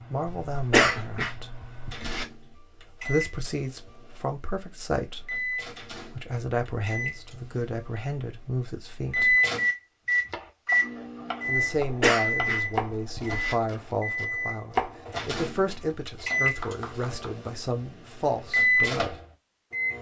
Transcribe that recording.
Marvel thou not, for this proceeds from perfect sight, which as it apprehends, to the good apprehended moves its feet. In the same wise as one may see the fire fall from a cloud, if the first impetus earthward rested by some false below.